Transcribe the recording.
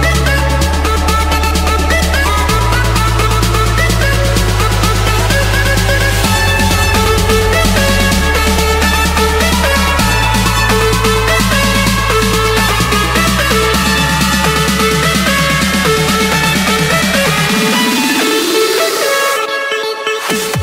(no speech)